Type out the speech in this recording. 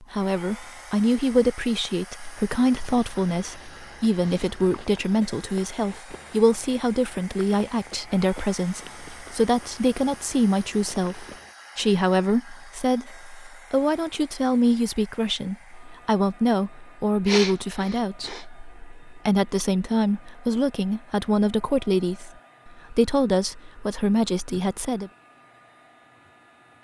However, I knew he would appreciate her kind thoughtfulness, even if it were detrimental to his health. You will see how differently I act in their presence, so that they cannot see my true self. She, however, said, "Oh, why don't you tell me you speak Russian? I won't know, or be able to find out." And at the same time was looking at one of the court ladies. They told us what Her Majesty had said.